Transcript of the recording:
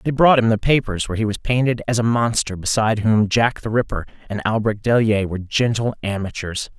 They brought him the papers where he was painted as a monster beside whom Jack the Ripper and Albrecht Dellier were gentle amateurs.